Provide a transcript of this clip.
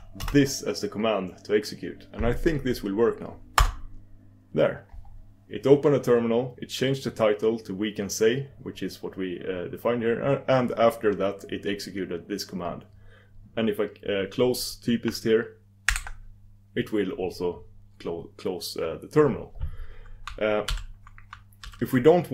this as the command to execute. And I think this will work now. There. It opened a terminal, it changed the title to we can say, which is what we defined here, and after that it executed this command. And if I close typist here, it will also close the terminal. If we don't